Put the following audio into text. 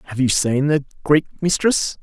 Have you seen the Greek mistress?